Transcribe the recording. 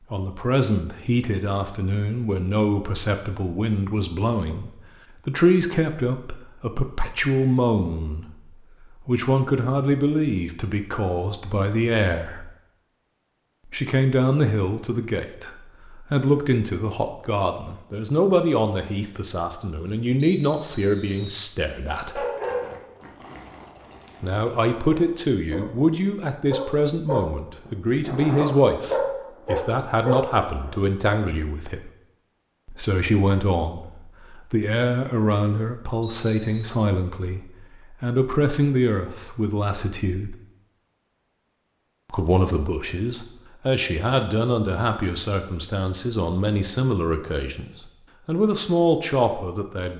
On the present heated afternoon, when no perceptible wind was blowing, the trees kept up a perpetual moan, which one could hardly believe to be caused by the air. She came down the hill to the gate, and looked into the hot garden. "There's nobody on the heath this afternoon, and you need not fear being stared at. Now, I put it to you, would you at this present moment agree to be his wife, if that had not happened to entangle you with him?" So she went on, the air around her pulsating silently, and oppressing the earth with lassitude. Could one of the bushes, as she had done under happier circumstances on many similar occasions, and with a small chopper that they'd